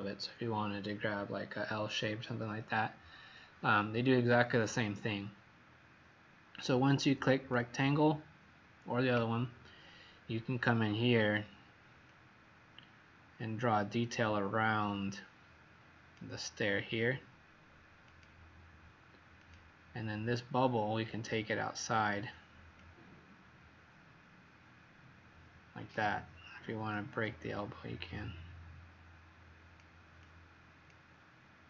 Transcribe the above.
it. So if you wanted to grab like a L shape, something like that, they do exactly the same thing. So once you click rectangle or the other one, you can come in here and draw a detail around the stair here. And then this bubble, we can take it outside like that. If you want to break the elbow, you can.